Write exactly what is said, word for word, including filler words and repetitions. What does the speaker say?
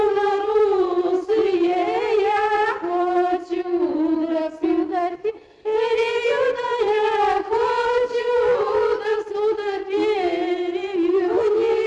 (no speech)